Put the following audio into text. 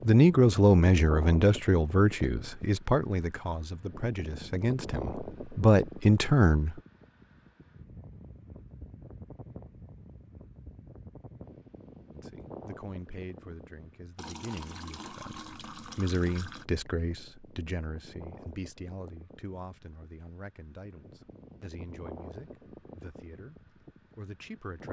The Negro's low measure of industrial virtues is partly the cause of the prejudice against him, but in turn, the coin paid for the drink is the beginning of the expense. Misery, disgrace, degeneracy, and bestiality too often are the unreckoned items. Does he enjoy music, the theater, or the cheaper attractions?